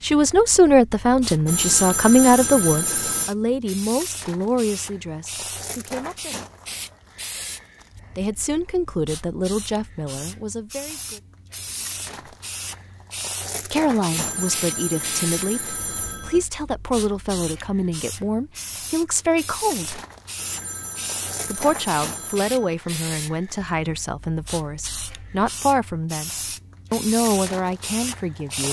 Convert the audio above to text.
She was no sooner at the fountain than she saw coming out of the wood a lady most gloriously dressed, who came up to her. They had soon concluded that little Jeff Miller was a very good... "Caroline," whispered Edith timidly, "please tell that poor little fellow to come in and get warm. He looks very cold." The poor child fled away from her and went to hide herself in the forest, not far from thence. "I don't know whether I can forgive you,"